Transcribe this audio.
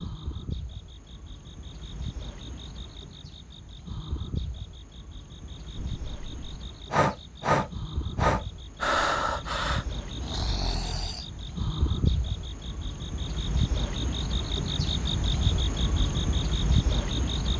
(no speech)